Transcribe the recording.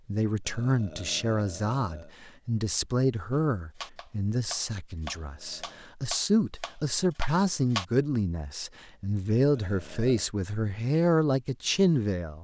They returned to Scheherazade and displayed her in the second dress, a suit of surpassing goodliness, and veiled her face with her hair like a chin veil.